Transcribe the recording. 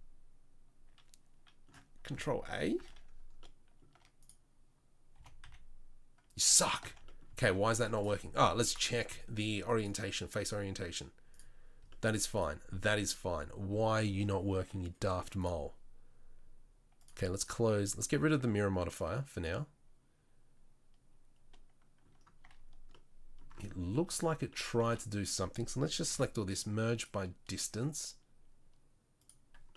Control A. You suck. Okay, why is that not working? Ah, let's check the orientation, face orientation. That is fine. That is fine. Why are you not working, you daft mole? Okay, let's close. Let's get rid of the mirror modifier for now. It looks like it tried to do something. So let's just select all this, merge by distance.